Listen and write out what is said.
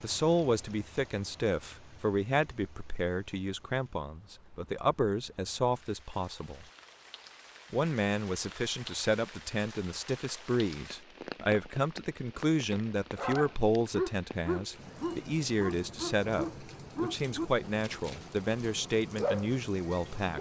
The sole was to be thick and stiff, for we had to be prepared to use crampons, but the uppers as soft as possible. One man was sufficient to set up the tent in the stiffest breeze. I have come to the conclusion that the fewer poles a tent has, the easier it is to set up, which seems quite natural, the vendor's statement unusually well packed.